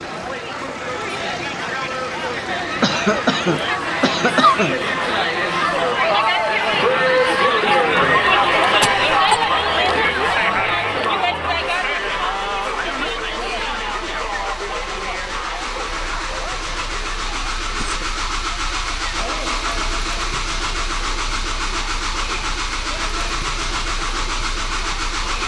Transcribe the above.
(no speech)